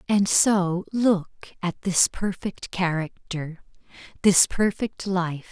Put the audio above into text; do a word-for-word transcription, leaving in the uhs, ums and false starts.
And so look at this perfect character, this perfect life,